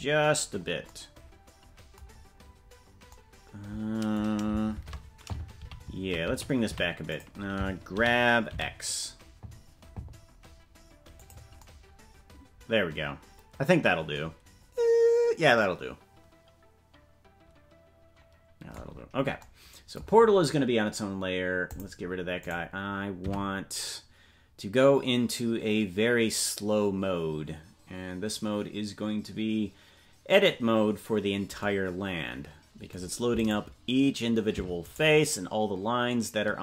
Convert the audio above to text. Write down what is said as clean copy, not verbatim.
Just a bit. Yeah, let's bring this back a bit. Grab X. There we go. I think that'll do. Yeah, that'll do. Yeah, that'll do. Okay. So Portal is going to be on its own layer. Let's get rid of that guy. I want to go into a very slow mode. And this mode is going to be edit mode for the entire land, because it's loading up each individual face and all the lines that are